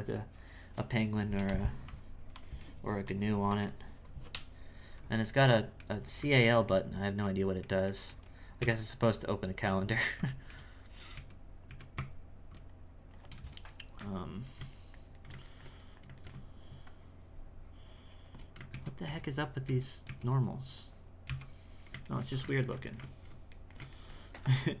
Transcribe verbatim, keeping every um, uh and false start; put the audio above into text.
a, a penguin or a or a G N U on it. And it's got a, a C A L button. I have no idea what it does. I guess it's supposed to open a calendar. um, what the heck is up with these normals? No, it's just weird looking.